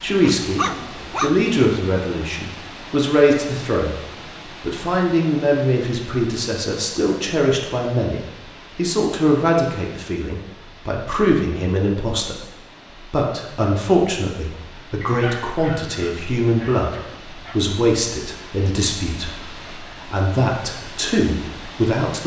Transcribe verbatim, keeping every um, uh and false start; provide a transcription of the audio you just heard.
Shuisky, the leader of the revolution, was raised to the throne, but finding the memory of his predecessor still cherished by many, he sought to eradicate the feeling by proving him an impostor. But, unfortunately, a great quantity of human blood was wasted in the dispute, and that, too, without